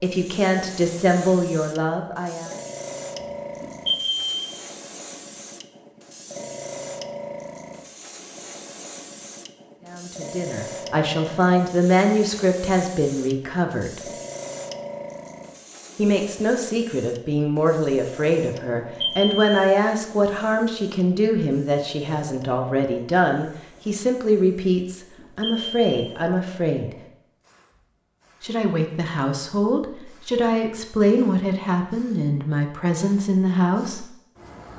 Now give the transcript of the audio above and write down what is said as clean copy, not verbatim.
If you can't dissemble your love, I ask. Down to dinner, I shall find the manuscript has been recovered. He makes no secret of being mortally afraid of her, and when I ask what harm she can do him that she hasn't already done, he simply repeats, "I'm afraid, I'm afraid." Should I wake the household? Should I explain what had happened and my presence in the house?